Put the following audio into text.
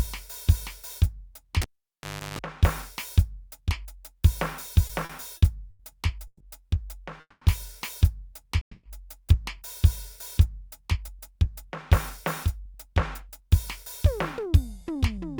(no speech)